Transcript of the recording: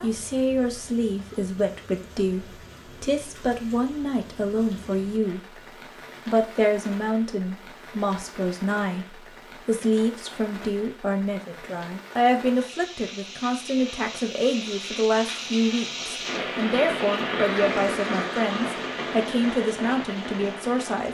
You say your sleeve is wet with dew, 'tis but one night alone for you. But there's a mountain, moss grows nigh, whose leaves from dew are never dry. I have been afflicted with constant attacks of ague for the last few weeks, and therefore, by the advice of my friends, I came to this mountain to be exorcised.